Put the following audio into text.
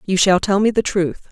You shall tell me the truth.